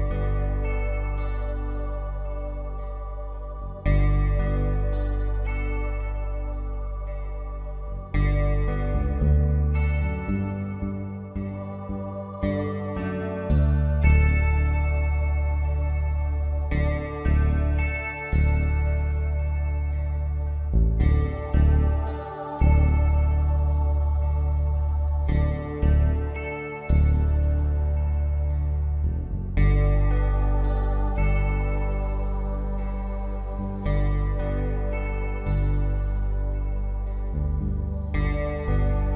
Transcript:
(no speech)